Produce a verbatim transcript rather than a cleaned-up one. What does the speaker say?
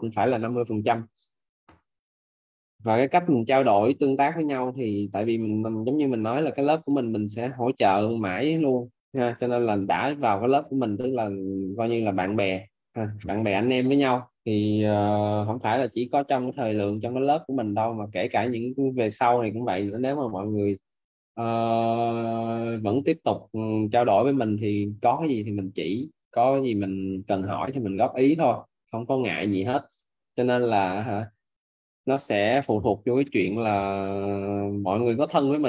không phải là năm mươi phần trăm. Và cái cách mình trao đổi tương tác với nhau thì tại vì mình, mình giống như mình nói là cái lớp của mình mình sẽ hỗ trợ mãi luôn ha, cho nên là đã vào cái lớp của mình tức là coi như là bạn bè ha, bạn bè anh em với nhau thì uh, không phải là chỉ có trong cái thời lượng trong cái lớp của mình đâu, mà kể cả những về sau này cũng vậy. Nếu mà mọi người uh, vẫn tiếp tục trao đổi với mình thì có cái gì thì mình chỉ, có cái gì mình cần hỏi thì mình góp ý thôi, không có ngại gì hết. Cho nên là hả, nó sẽ phụ thuộc vô cái chuyện là mọi người có thân với mình